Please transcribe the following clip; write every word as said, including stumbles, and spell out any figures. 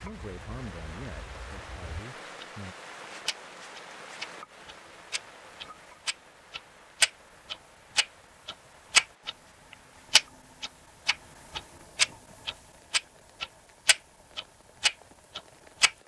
No great harm done yet. Yeah.